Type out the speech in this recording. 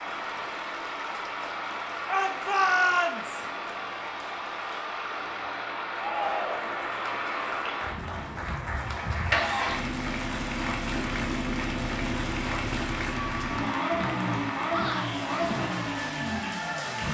Advance!